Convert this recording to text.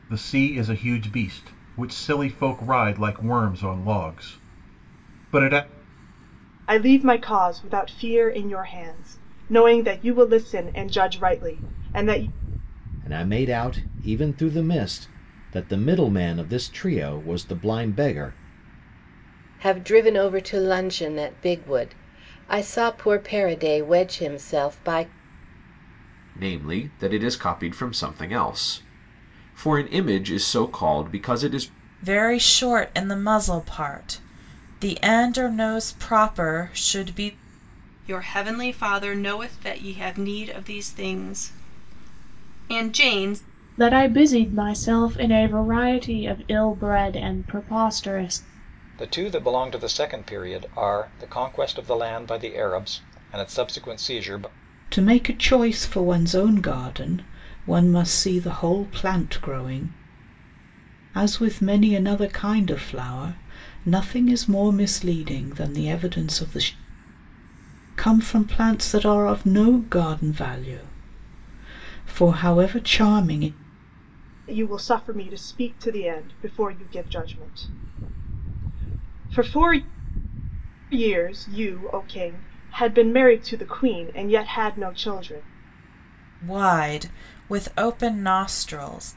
The sea is a huge beast, which silly folk ride like worms on logs. But I leave my cause without fear in your hands, knowing that you will listen and judge rightly, and I made out, even through the mist, that the middleman of this trio was the blind beggar. Have driven over to luncheon at Bigwood. I saw poor Paraday wedge himself by... Namely, that it is copied from something else. For an image is so called because it is very short in the muzzle part. The end or nose proper should be... Your heavenly Father knoweth that ye have need of these things. And James... That I busied myself in a variety of ill-bred and preposterous... The two that belong to the second period are the conquest of the land by the Arabs and its subsequent seizure. To make a choice for one's own garden, one must see the whole plant growing. As with many another kind of flower, nothing is more misleading than the evidence of the come from plants that are of no garden value. For however charming it... You will suffer me to speak to the end before you give judgment. For 4 years you, O king, had been married to the queen, and yet had no children. Wide, with open nostrils,